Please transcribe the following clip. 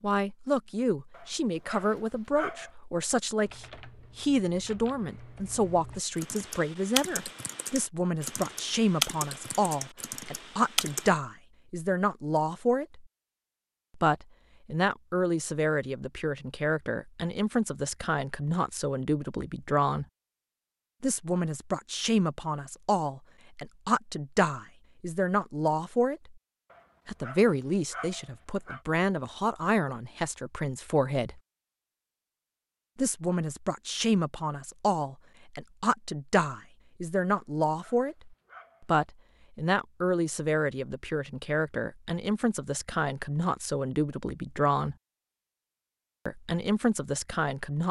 Why, look you, she may cover it with a brooch, or such like heathenish adornment, and so walk the streets as brave as ever. This woman has brought shame upon us all, and ought to die. Is there not law for it? But, in that early severity of the Puritan character, an inference of this kind could not so indubitably be drawn. This woman has brought shame upon us all, and ought to die. Is there not law for it? At the very least, they should have put the brand of a hot iron on Hester Prynne's forehead. This woman has brought shame upon us all, and ought to die. Is there not law for it? But, in that early severity of the Puritan character, an inference of this kind could not so indubitably be drawn. An inference of this kind could not